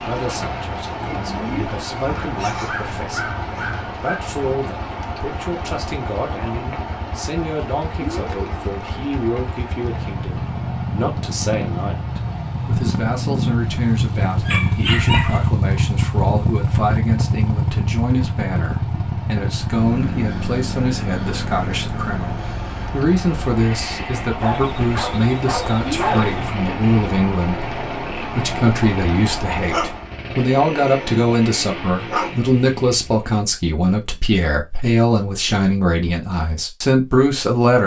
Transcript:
other subjects of philosophy have spoken like a professor. But for all that, put your trust in God and in Senor Don Quixote, for he will give you a kingdom, not to say an island. With his vassals and retainers about him, he issued proclamations for all who would fight against England to join his banner, and at Scone he had placed on his head the Scottish crown. The reason for this is that Robert Bruce made the Scots free from the rule of England, which country they used to hate. When they all got up to go into supper, little Nicholas Bolkonsky went up to Pierre, pale and with shining radiant eyes, sent Bruce a letter